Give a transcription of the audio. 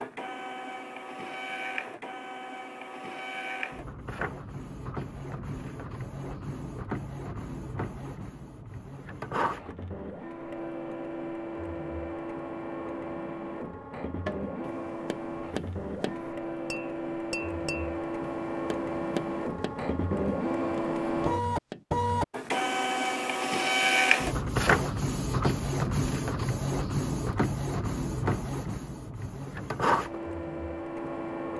(no speech)